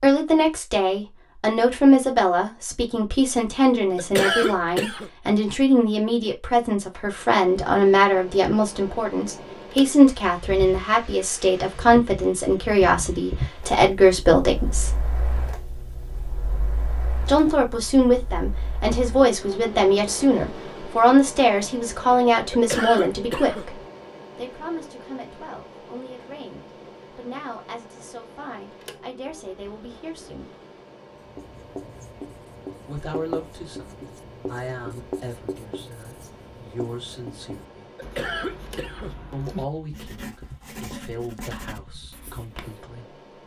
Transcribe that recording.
Early the next day, a note from Isabella, speaking peace and tenderness in every line, and entreating the immediate presence of her friend on a matter of the utmost importance, hastened Catherine in the happiest state of confidence and curiosity to Edgar's buildings. John Thorpe was soon with them, and his voice was with them yet sooner, for on the stairs he was calling out to Miss Morland to be quick. They promised to come at 12, only it rained, but now, as it is so fine, I dare say they will be here soon. With our love to some, I am ever, dear sir, yours sincerely. All we can is fill the house completely.